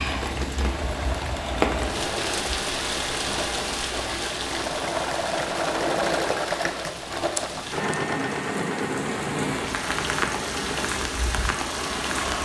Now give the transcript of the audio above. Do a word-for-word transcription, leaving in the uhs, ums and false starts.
(no speech)